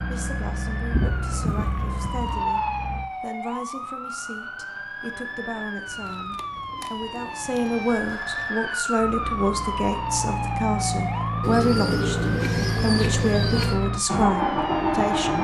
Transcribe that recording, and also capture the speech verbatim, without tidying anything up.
Mister Glastonbury looked to Sir Ratcliffe steadily, then rising from his seat, he took the baronet's arm, and without saying a word, walked slowly towards the gates of the castle where he lodged, and which we have before described.